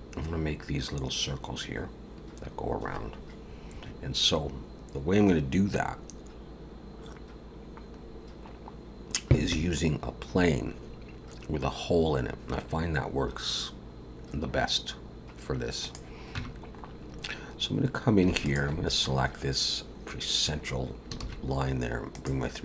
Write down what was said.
I'm going to make these little circles here that go around. And so the way I'm going to do that is using a plane with a hole in it. And I find that works the best for this. So I'm going to come in here. I'm going to select this pretty central line there, bring my